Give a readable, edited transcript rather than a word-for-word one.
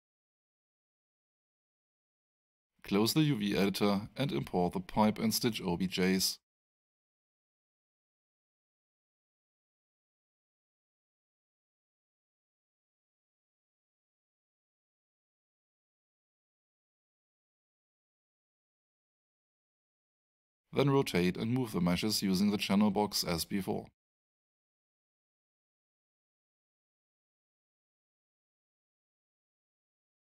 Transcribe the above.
Close the UV editor and import the pipe and stitch OBJs. Then rotate and move the meshes using the channel box as before.